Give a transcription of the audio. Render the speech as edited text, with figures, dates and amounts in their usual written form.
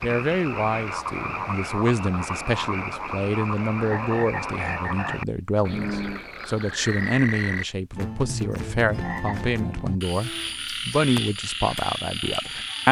They are very wise too, and this wisdom is especially displayed in the number of doors they have in each of their dwellings, so that should an enemy in the shape of a pussy or a ferret pop in at one door, Bunny would just pop out at the other.